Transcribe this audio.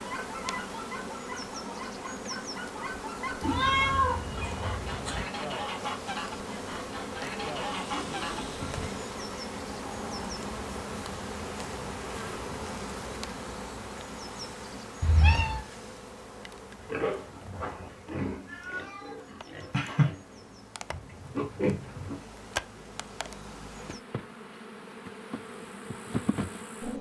(no speech)